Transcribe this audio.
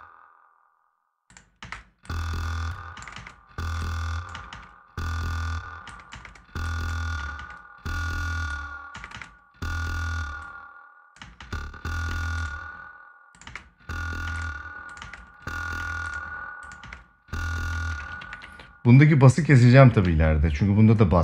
Bundaki bası keseceğim tabii ileride. Çünkü bunda da bas